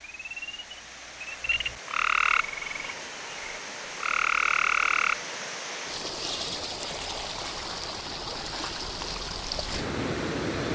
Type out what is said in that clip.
(no speech)